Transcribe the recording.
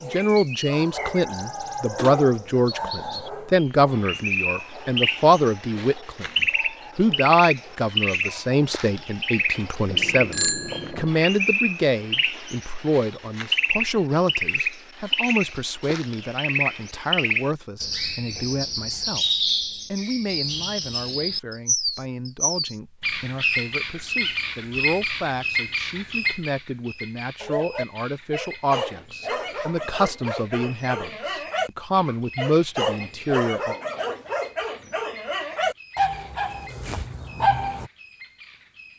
General James Clinton, the brother of George Clinton, then governor of New York, and the father of DeWitt Clinton, who died governor of the same state in 1827, commanded the brigade employed on this. Partial relatives have almost persuaded me that I am not entirely worthless in a duet myself, and we may enliven our wayfaring by indulging in our favorite pursuit. The literal facts are chiefly connected with the natural and artificial objects and the customs of the inhabitants, in common with most of the interior.